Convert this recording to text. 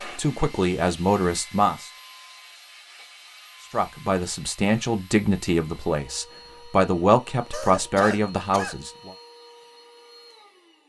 too quickly as motorists must. Struck by the substantial dignity of the place, by the well-kept prosperity of the houses,